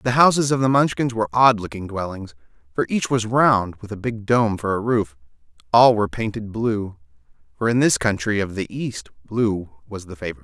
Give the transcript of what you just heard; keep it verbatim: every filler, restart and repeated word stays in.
The houses of the Munchkins were odd-looking dwellings, for each was round with a big dome for a roof. All were painted blue, for in this country of the East, blue was the favorite